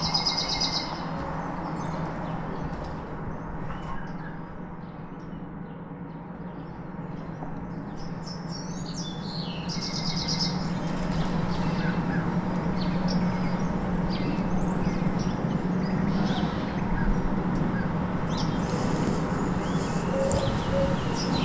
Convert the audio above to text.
(no speech)